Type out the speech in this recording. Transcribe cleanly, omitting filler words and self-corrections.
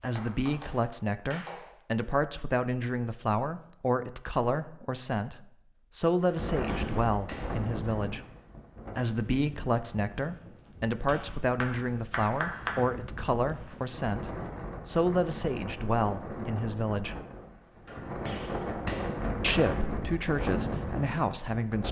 As the bee collects nectar and departs without injuring the flower, or its color or scent, so let a sage dwell in his village. As the bee collects nectar and departs without injuring the flower, or its color or scent, so let a sage dwell in his village. Ship, 2 churches, and a house having been